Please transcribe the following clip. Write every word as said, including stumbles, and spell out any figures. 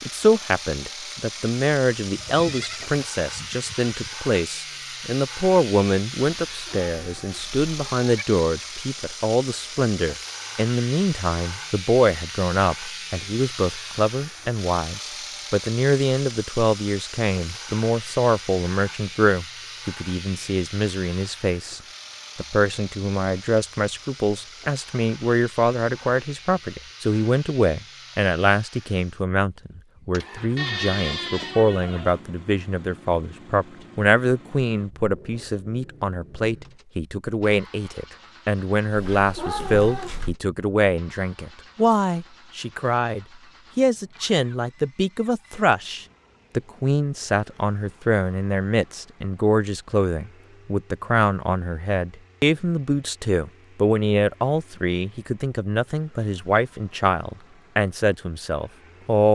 It so happened that the marriage of the eldest princess just then took place, and the poor woman went upstairs and stood behind the door to peep at all the splendor. In the meantime, the boy had grown up, and he was both clever and wise. But the nearer the end of the twelve years came, the more sorrowful the merchant grew. You could even see his misery in his face. The person to whom I addressed my scruples asked me where your father had acquired his property. So he went away, and at last he came to a mountain, where three giants were quarreling about the division of their father's property. Whenever the queen put a piece of meat on her plate, he took it away and ate it, and when her glass was filled, he took it away and drank it. "Why," she cried, "he has a chin like the beak of a thrush." The queen sat on her throne in their midst in gorgeous clothing, with the crown on her head. He gave him the boots too, but when he had all three, he could think of nothing but his wife and child, and said to himself, "Oh,